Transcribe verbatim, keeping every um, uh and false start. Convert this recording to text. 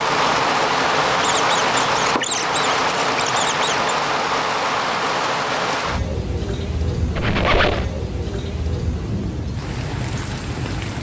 (no speech)